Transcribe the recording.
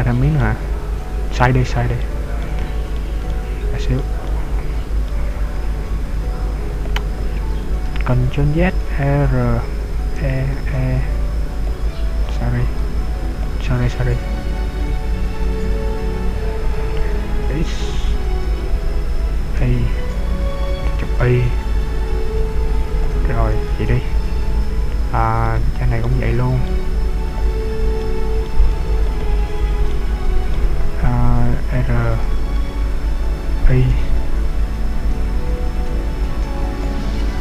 মিন হ্যাঁ সাইডে এসে Ctrl Z R E sorry this chụp Y rồi vậy đi. Cái này cũng vậy luôn. R I